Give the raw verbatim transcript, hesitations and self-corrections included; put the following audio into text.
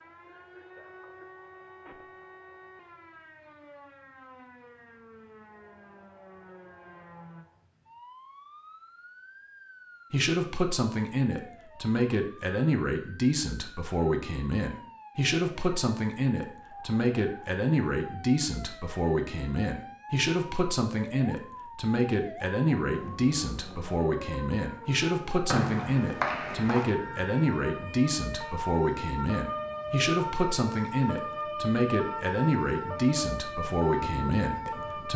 He should have put something in it to make it, at any rate, decent before we came in. He should have put something in it to make it, at any rate, decent before we came in. He should have put something in it to make it, at any rate, decent before we came in. He should have put something in it to make it, at any rate, decent before we came in. He should have put something in it to make it, at any rate, decent before we came in.